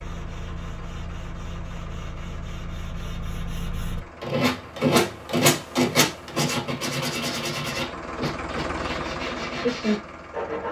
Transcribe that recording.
(no speech)